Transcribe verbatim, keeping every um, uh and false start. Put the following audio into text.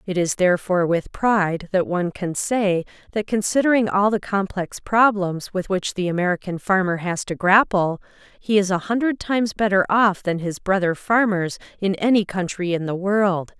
It is therefore with pride that one can say that considering all the complex problems with which the American farmer has to grapple, he is a hundred times better off than his brother farmers in any country in the world.